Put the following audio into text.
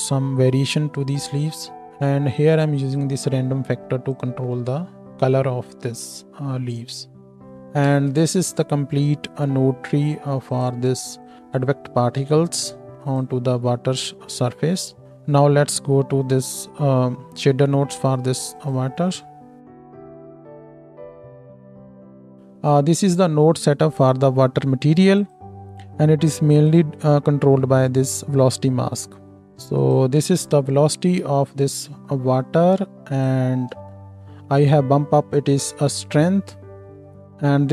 some variation to these leaves, and here I'm using this random factor to control the color of this leaves. And this is the complete node tree for this advect particles onto the water surface. Now let's go to this shader nodes for this water. This is the node setup for the water material, and it is mainly controlled by this velocity mask. So this is the velocity of this water, and I have bump up it is a strength, and